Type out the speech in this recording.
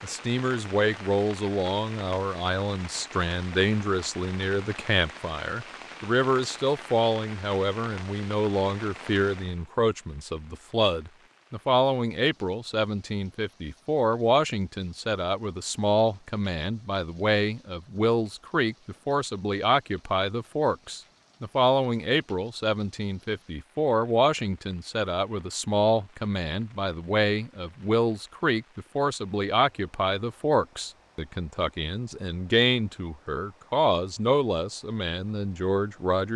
The steamer's wake rolls along our island strand dangerously near the campfire. The river is still falling, however, and we no longer fear the encroachments of the flood. The following April, 1754, Washington set out with a small command by the way of Wills Creek to forcibly occupy the forks. The following April, 1754, Washington set out with a small command by the way of Wills Creek to forcibly occupy the forks, the Kentuckians, and gain to her cause no less a man than George Rogers